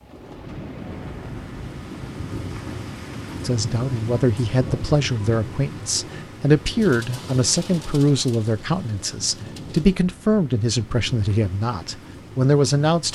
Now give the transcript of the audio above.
As doubting whether he had the pleasure of their acquaintance, and appeared, on a second perusal of their countenances, to be confirmed in his impression that he had not, when there was announced